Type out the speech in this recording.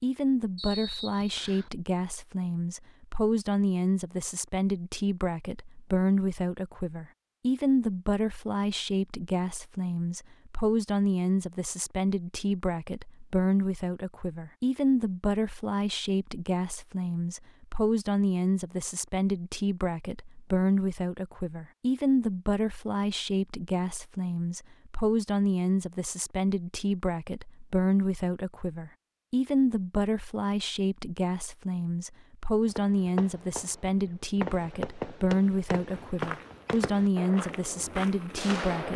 Even the butterfly-shaped gas flames posed on the ends of the suspended T-bracket burned without a quiver. Even the butterfly-shaped gas flames posed on the ends of the suspended T-bracket burned without a quiver. Even the butterfly-shaped gas flames posed on the ends of the suspended T-bracket burned without a quiver. Even the butterfly-shaped gas flames posed on the ends of the suspended T-bracket burned without a quiver. Even the butterfly-shaped gas flames posed on the ends of the suspended T-bracket burned without a quiver. Posed on the ends of the suspended T-bracket